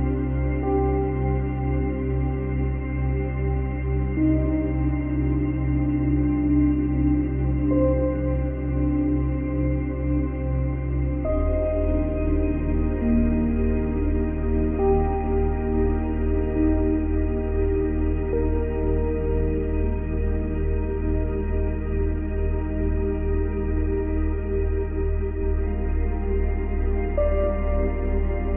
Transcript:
(no speech)